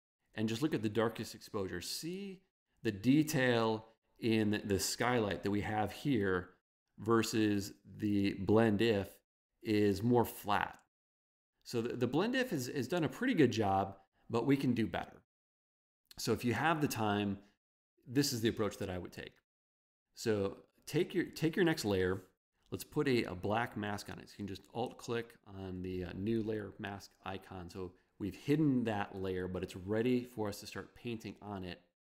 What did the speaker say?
and just look at the darkest exposure. See the detail in the skylight that we have here versus the blend if is more flat. So the blend if has done a pretty good job, but we can do better. So if you have the time, this is the approach that I would take. So take your next layer. Let's put a black mask on it. So you can just alt-click on the new layer mask icon. So we've hidden that layer, but it's ready for us to start painting on it